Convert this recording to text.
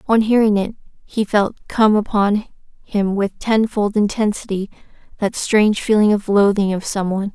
On hearing it, he felt come upon him with tenfold intensity that strange feeling of loathing of someone